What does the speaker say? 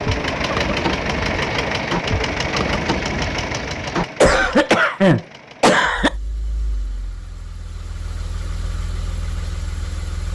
(no speech)